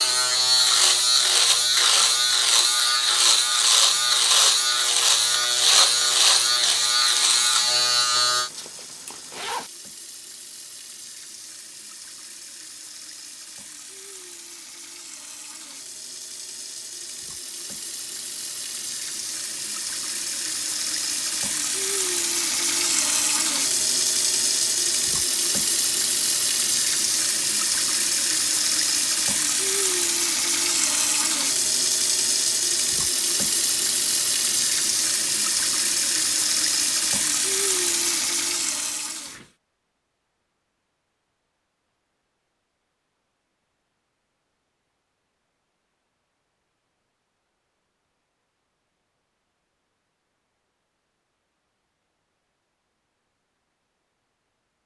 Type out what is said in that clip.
(no speech)